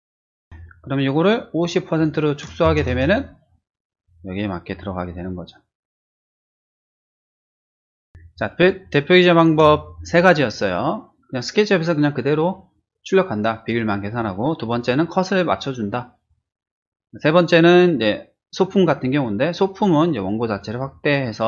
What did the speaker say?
그러면 이거를 50%로 축소하게 되면은 여기에 맞게 들어가게 되는 거죠. 자, 대표이자 방법 3가지였어요. 그냥 스케치업에서 그냥 그대로 출력한다. 비율만 계산하고, 두 번째는 컷을 맞춰준다. 세 번째는 이제 소품 같은 경우인데, 소품은 이제 원고 자체를 확대해서